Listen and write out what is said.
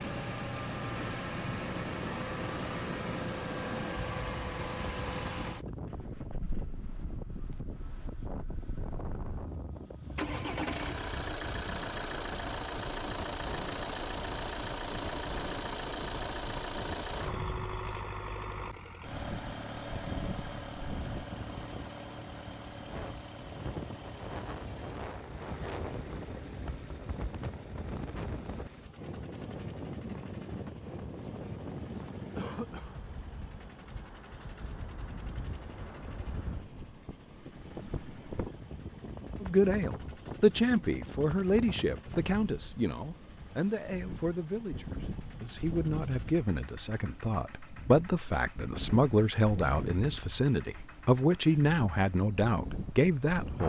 Good ale. The champy for her ladyship, the countess, and the ale for the villagers, as he would not have given it a second thought. But the fact that the smugglers held out in this vicinity, of which he now had no doubt, gave that whole